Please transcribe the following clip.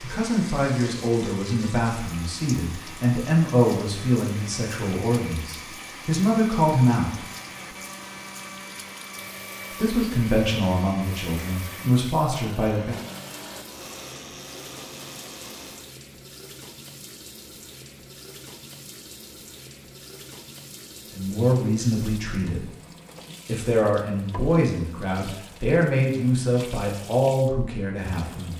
Cousin 5 years older was in the bathroom, seated, and M.O. was feeling his sexual organs. His mother called him out. This was conventional among the children and was fostered by their parents. And more reasonably treated. If there are any boys in the crowd, they are made use of by all who care to have them.